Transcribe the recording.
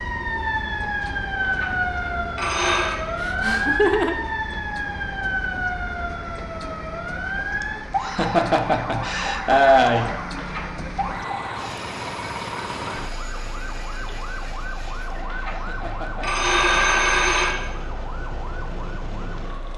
Ai.